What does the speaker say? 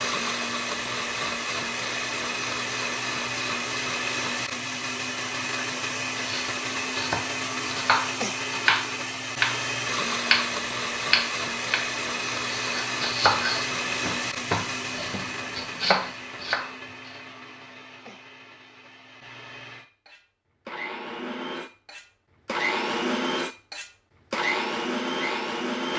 (no speech)